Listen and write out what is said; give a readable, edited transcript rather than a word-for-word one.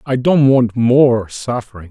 I don't want more suffering.